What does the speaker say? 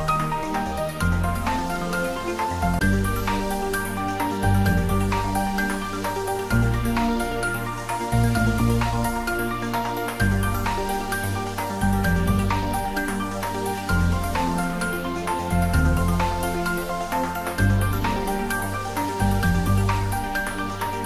(no speech)